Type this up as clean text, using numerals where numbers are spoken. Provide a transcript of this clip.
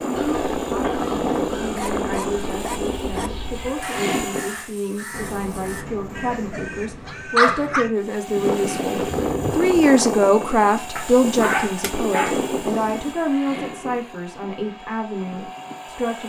Designed by Field Cabin Breakers, was decorative as they were useful. 3 years ago, Kraft, Bill Judkins, a poet, and I took our meals at Cypher's on 8th Avenue, struck